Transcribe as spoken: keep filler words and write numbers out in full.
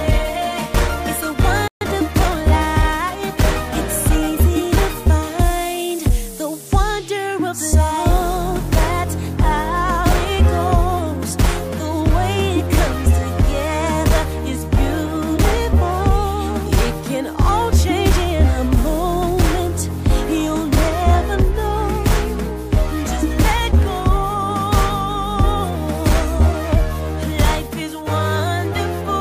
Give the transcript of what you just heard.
(no speech)